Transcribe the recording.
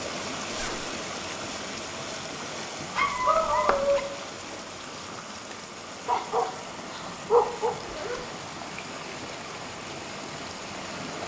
(no speech)